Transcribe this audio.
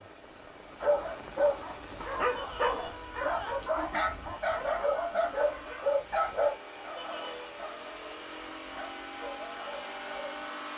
(no speech)